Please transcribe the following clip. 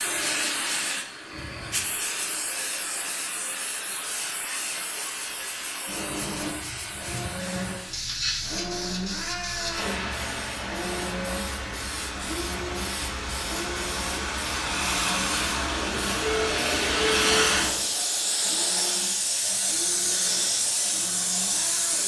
(no speech)